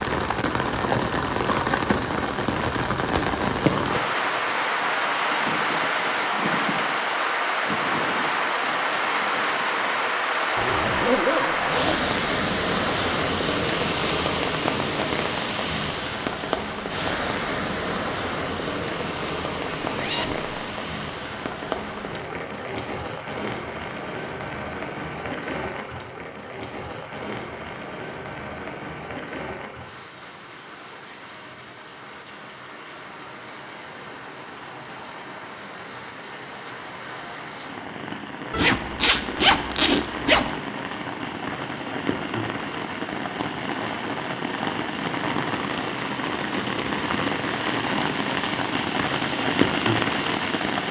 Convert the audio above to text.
(no speech)